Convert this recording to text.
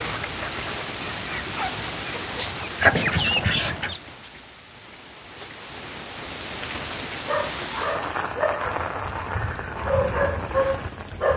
(no speech)